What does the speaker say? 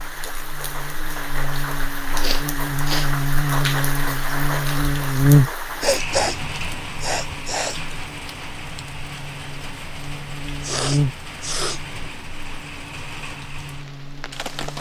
(no speech)